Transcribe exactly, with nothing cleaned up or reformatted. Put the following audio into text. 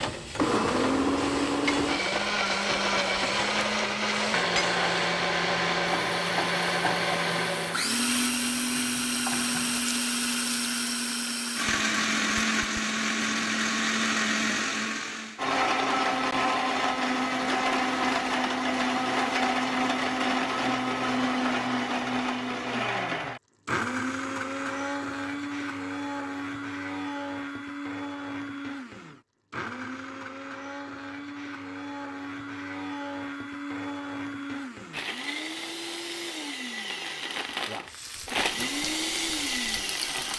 Ja.